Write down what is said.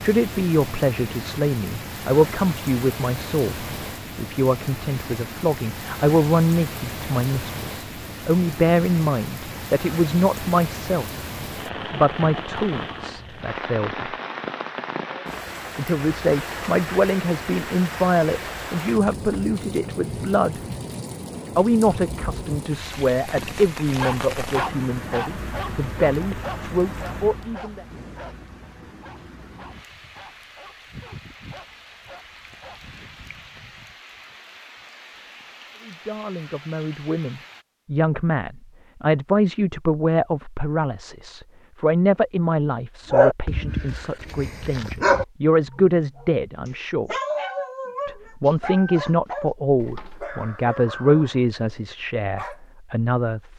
Should it be your pleasure to slay me, I will come to you with my sword. If you are content with a flogging, I will run naked to my mistress. Only bear in mind that it was not myself, but my tools that failed me. Until this day, my dwelling has been inviolate, and you have polluted it with blood. Are we not accustomed to swear at every member of the human body, the belly, throat, or even the... Darling of married women. Young man, I advise you to beware of paralysis, for I never in my life saw a patient in such great danger. You're as good as dead, I'm sure. One thing is not for all. One gathers roses as his share, another